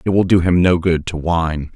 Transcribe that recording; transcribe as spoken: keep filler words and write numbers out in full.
It will do him no good to whine.